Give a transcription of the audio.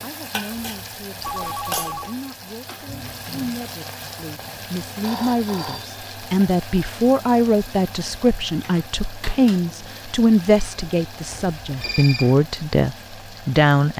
I have known those words that I do not willfully or negligently mislead my readers, and that before I wrote that description I took pains to investigate the subject. Been bored to death, down